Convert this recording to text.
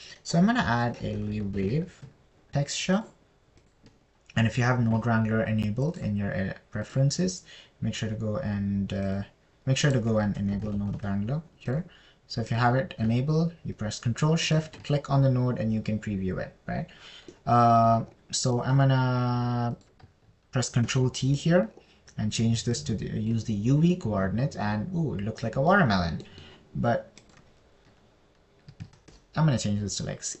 So I'm going to add a wave texture. And if you have Node Wrangler enabled in your preferences, make sure to go and enable Node Wrangler here. So if you have it enabled, you press Ctrl-Shift, click on the node, and you can preview it, right? So I'm gonna press Ctrl-T here and change this to use the UV coordinates, and ooh, it looks like a watermelon. But I'm gonna change this to like C.